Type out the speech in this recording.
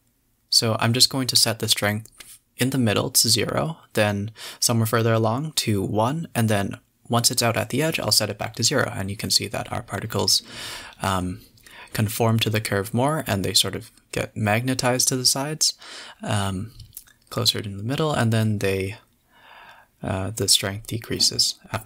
So I'm just going to set the strength in the middle to 0, then somewhere further along to 1, and then once it's out at the edge, I'll set it back to 0, and you can see that our particles conform to the curve more, and they sort of get magnetized to the sides, closer in the middle, and then the strength decreases.